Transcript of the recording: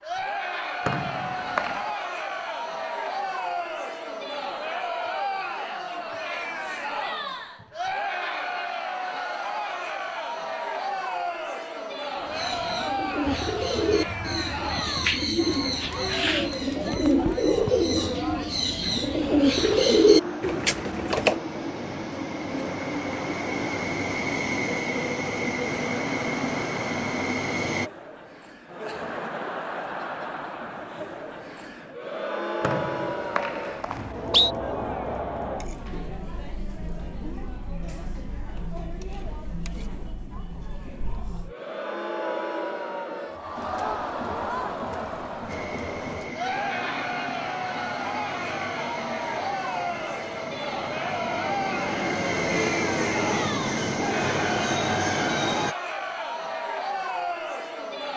(no speech)